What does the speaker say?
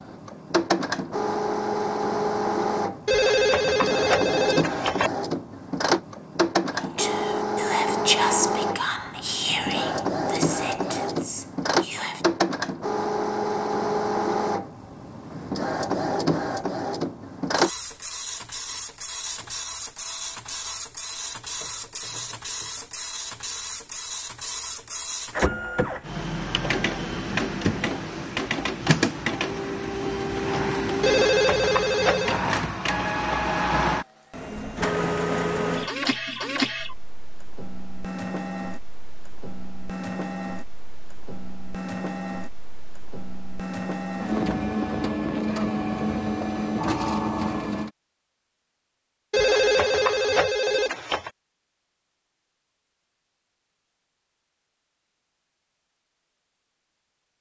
You have just begun hearing the sentence. You have...